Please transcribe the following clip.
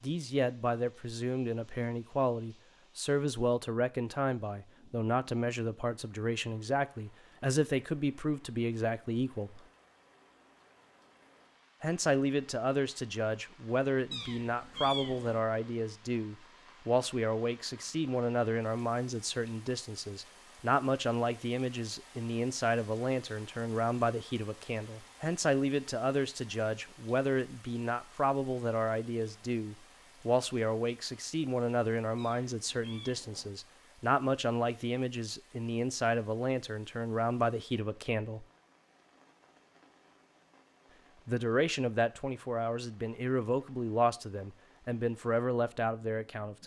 These yet, by their presumed and apparent equality, serve as well to reckon time by, though not to measure the parts of duration exactly, as if they could be proved to be exactly equal. Hence I leave it to others to judge whether it be not probable that our ideas do, whilst we are awake, succeed one another in our minds at certain distances, not much unlike the images in the inside of a lantern turned round by the heat of a candle. Hence I leave it to others to judge whether it be not probable that our ideas do, whilst we are awake, succeed one another in our minds at certain distances, not much unlike the images in the inside of a lantern turned round by the heat of a candle. The duration of that 24 hours had been irrevocably lost to them, and been forever left out of their account of time.